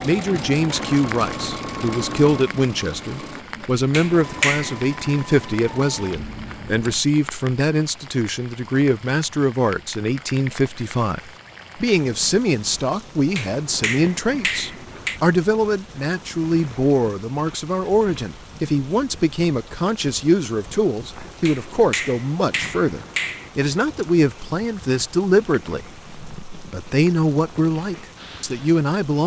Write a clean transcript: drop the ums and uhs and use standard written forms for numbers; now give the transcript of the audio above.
Major James Q. Rice, who was killed at Winchester, was a member of the class of 1850 at Wesleyan and received from that institution the degree of Master of Arts in 1855. Being of simian stock, we had simian traits. Our development naturally bore the marks of our origin. If he once became a conscious user of tools, he would of course go much further. It is not that we have planned this deliberately, but they know what we're like. It's that you and I belong